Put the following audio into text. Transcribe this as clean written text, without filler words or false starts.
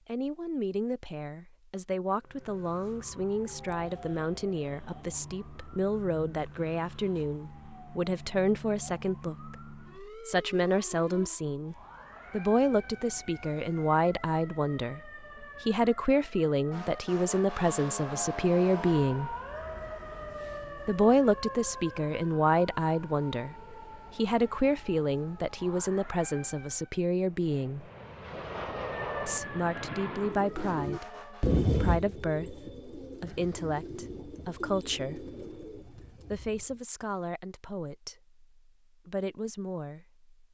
Anyone meeting the pair, as they walked with the long, swinging stride of the mountaineer up the steep mill road that gray afternoon, would have turned for a second look. Such men are seldom seen. The boy looked at the speaker in wide-eyed wonder. He had a queer feeling that he was in the presence of a superior being. The boy looked at the speaker in wide-eyed wonder. He had a queer feeling that he was in the presence of a superior being. Marked deeply by pride of birth, of intellect, of culture, the face of a scholar and poet. But it was more.